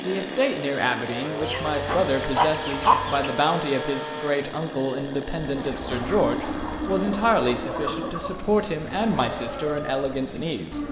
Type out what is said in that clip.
The estate near Aberdeen, which my brother possesses by the bounty of his great uncle independent of Sir George, was entirely sufficient to support him and my sister in elegance and ease.